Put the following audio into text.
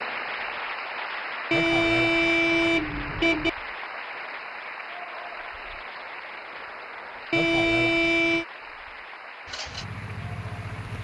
(no speech)